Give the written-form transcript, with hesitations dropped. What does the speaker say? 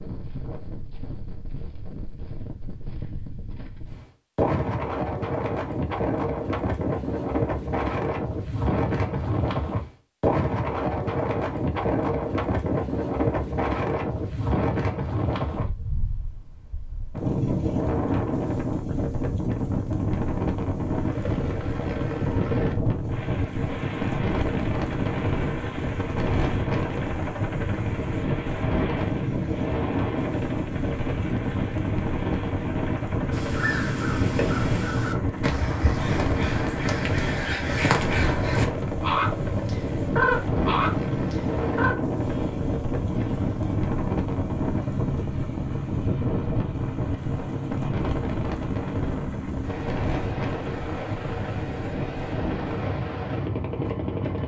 (no speech)